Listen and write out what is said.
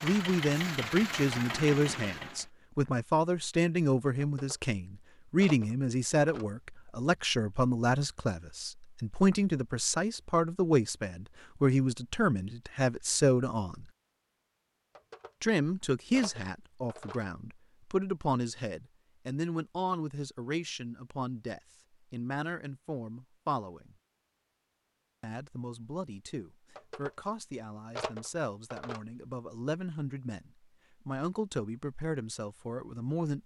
Leave we then the breeches in the tailor's hands, with my father standing over him with his cane, reading him, as he sat at work, a lecture upon the latus clavis, and pointing to the precise part of the waistband where he was determined to have it sewed on. Trim took his hat off the ground, put it upon his head, and then went on with his oration upon death, in manner and form following. Had the most bloody too, for it cost the allies themselves that morning above 1,100 men. My uncle Toby prepared himself for it with a more than